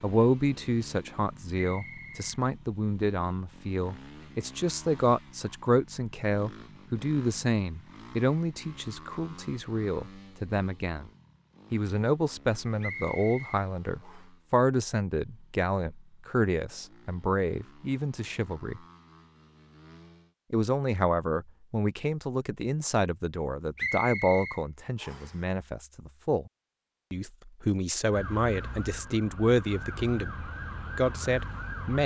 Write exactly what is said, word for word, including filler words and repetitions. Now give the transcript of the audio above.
A woe be to such hot zeal, to smite the wounded on the field. It's just they got such groats and kale, who do the same. It only teaches cruelties real to them again. He was a noble specimen of the old Highlander, far descended, gallant, courteous, and brave, even to chivalry. It was only, however, when we came to look at the inside of the door that the diabolical intention was manifest to the full. Youth, whom he so admired and esteemed worthy of the kingdom. God said, "Men